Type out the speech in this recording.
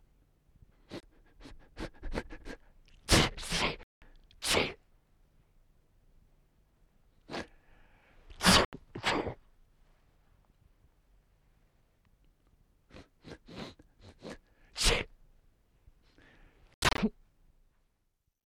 (no speech)